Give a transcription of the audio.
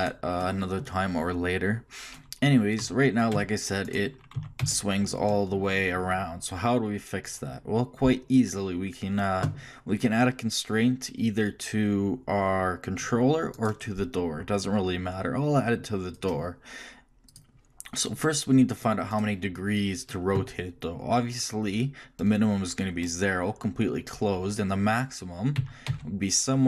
at another time or later. Anyways, right now, like I said, it swings all the way around. So how do we fix that? Well, quite easily, we can add a constraint either to our controller or to the door. It doesn't really matter. I'll add it to the door. So first we need to find out how many degrees to rotate it though. Obviously, the minimum is going to be 0, completely closed, and the maximum would be somewhere